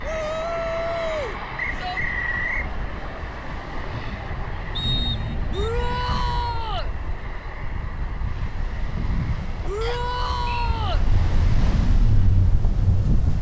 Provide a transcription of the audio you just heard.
(no speech)